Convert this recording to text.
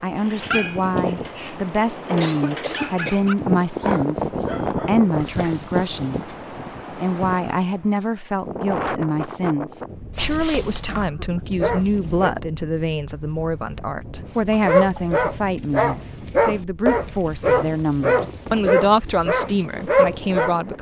I understood why the best in me had been my sins and my transgressions, and why I had never felt guilt in my sins. Surely it was time to infuse new blood into the veins of the moribund art. For they have nothing to fight me with, save the brute force of their numbers. One was a doctor on the steamer when I came abroad with